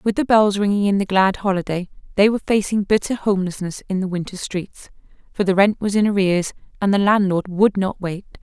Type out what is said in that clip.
With the bells ringing in the glad holiday, they were facing bitter homelessness in the winter streets, for the rent was in arrears and the landlord would not wait.